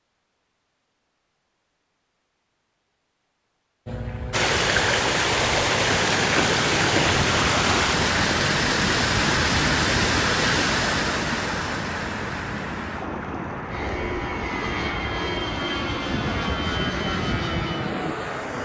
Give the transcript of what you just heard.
(no speech)